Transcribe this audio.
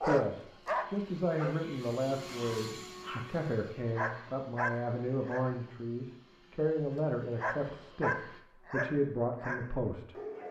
So, just as I had written the last word, a Kafir came up my avenue of orange trees, carrying a letter in a cleft stick, which he had brought from the post.